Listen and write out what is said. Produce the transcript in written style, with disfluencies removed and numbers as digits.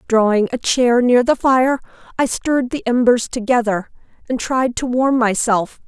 Drawing a chair near the fire, I stirred the embers together and tried to warm myself